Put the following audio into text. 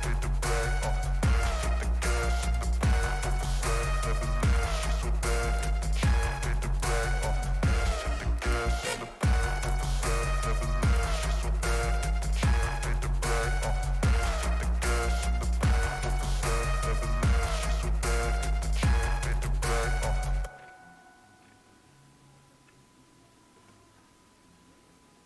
(no speech)